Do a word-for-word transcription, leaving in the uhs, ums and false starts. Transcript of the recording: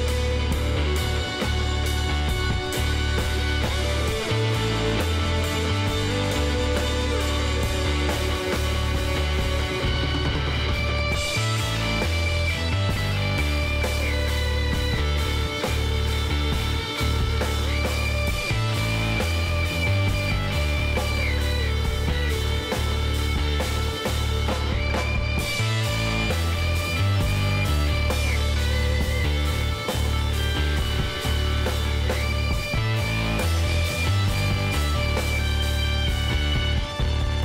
(no speech)